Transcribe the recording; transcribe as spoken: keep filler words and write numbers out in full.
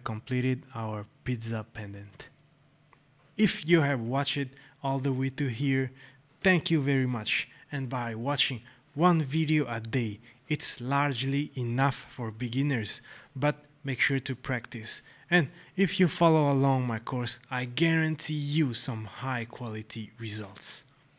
completed our pizza pendant. If you have watched it all the way to here, thank you very much. And by watching one video a day, it's largely enough for beginners, but make sure to practice. And if you follow along my course, I guarantee you some high quality results.